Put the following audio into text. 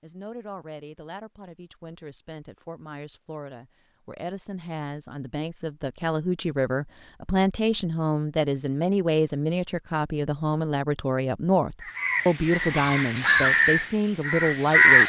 As noted already, the latter part of each winter is spent at Fort Myers, Florida, where Edison has, on the banks of the Chattahoochee River, a plantation home that is in many ways a miniature copy of the home and laboratory up north. Oh, beautiful diamonds, but they seemed a little lightweight